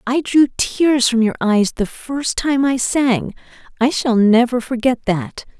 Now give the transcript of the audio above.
I drew tears from your eyes the first time I sang. I shall never forget that.